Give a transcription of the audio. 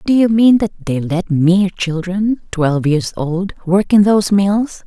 Do you mean that they let mere children, 12 years old, work in those mills?